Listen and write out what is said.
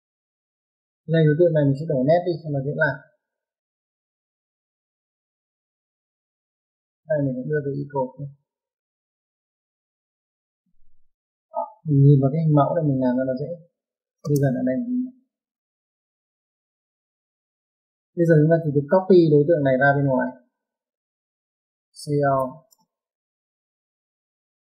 Này đối tượng này mình sẽ đổi nét đi cho nó dễ làm. Đây mình cũng đưa về equal. Mình nhìn vào cái hình mẫu để mình làm cho nó dễ. Bây giờ ở đây bây giờ chúng ta chỉ được copy đối tượng này ra bên ngoài. CO